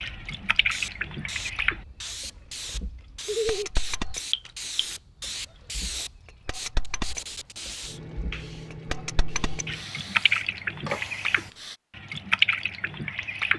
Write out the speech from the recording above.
(no speech)